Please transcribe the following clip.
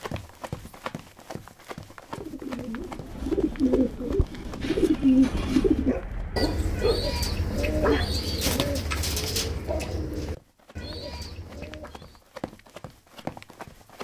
(no speech)